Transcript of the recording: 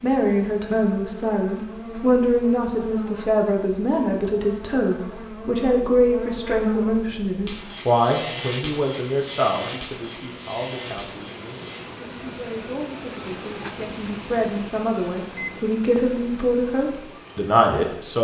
Mary in her turn was silent, wondering not at Mr. Fairbrother's manner, but at his tone, which had a grave restrained emotion in it. Why, when he was a mere child he could repeat all the counties in England. But he braved all the difficulties of getting his bread in some other way. Would he give him the support of hope? Denied it, so